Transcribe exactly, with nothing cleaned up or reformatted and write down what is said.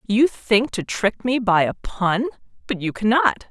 You think to trick me by a pun? But you cannot.